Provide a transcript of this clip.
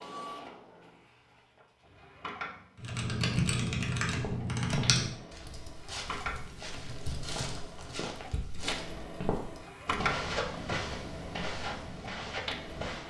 (no speech)